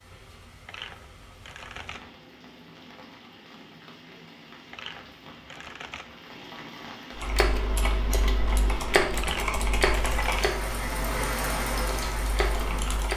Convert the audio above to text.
(no speech)